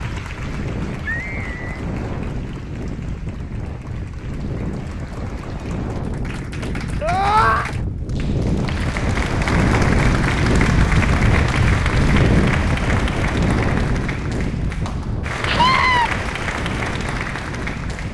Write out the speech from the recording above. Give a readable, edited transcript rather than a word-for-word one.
(no speech)